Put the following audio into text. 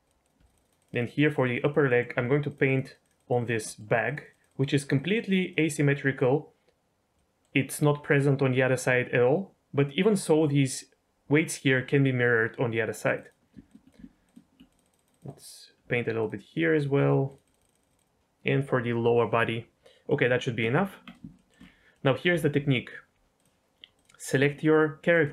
Then here for the upper leg, I'm going to paint on this bag, which is completely asymmetrical. It's not present on the other side at all, but even so, these weights here can be mirrored on the other side. Let's paint a little bit here as well. And for the lower body. Okay, that should be enough. Now here's the technique. Select your character